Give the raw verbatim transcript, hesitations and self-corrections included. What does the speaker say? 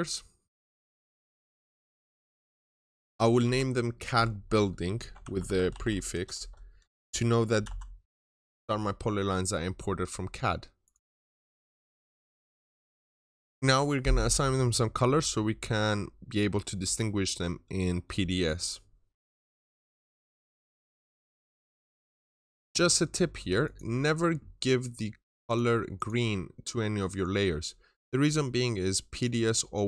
I will name them cat building with the prefix to know that these are my polylines I imported from C A D. Now we're gonna assign them some colors so we can be able to distinguish them in P D S. Just a tip here, never give the color green to any of your layers. The reason being is P D S always